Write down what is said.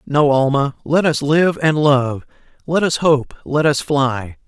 No, Alma, let us live and love. Let us hope, let us fly.